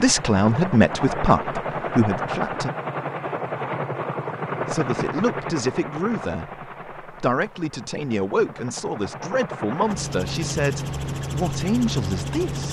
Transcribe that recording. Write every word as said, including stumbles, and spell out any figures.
This clown had met with Puck, who had clapped it so that it looked as if it grew there. Directly Titania woke and saw this dreadful monster. She said, "What angel is this?"